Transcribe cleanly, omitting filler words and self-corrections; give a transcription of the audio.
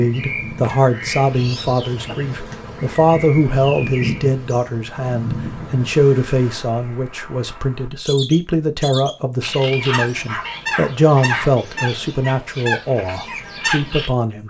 The heart-sobbing father's grief, the father who held his dead daughter's hand and showed a face on which was printed so deeply the terror of the soul's emotion that John felt a supernatural awe creep upon him.